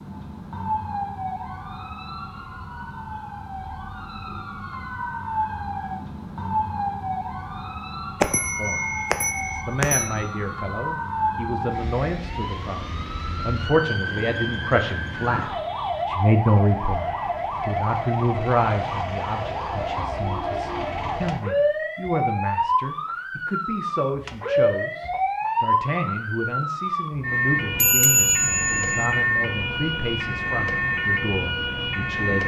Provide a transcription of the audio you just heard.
The man, my dear fellow, he was an annoyance to the car. Unfortunately, I didn't crush him flat. She made no reply. Did not remove her eyes from the object which she seemed to see. Tell me, you are the master. It could be so if you chose. D'Artagnan, who had unceasingly maneuvered to gain this point, was not at more than 3 paces from the door which led